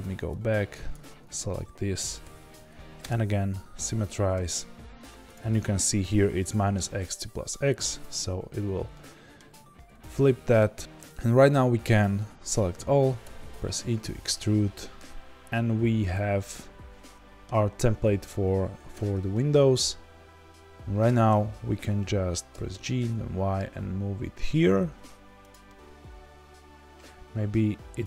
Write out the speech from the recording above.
Let me go back, select this, and again symmetrize, and you can see here it's -xt plus x, so it will flip that. And right now we can select all, press E to extrude, and we have our template for the windows. And right now we can just press G and Y and move it here. Maybe it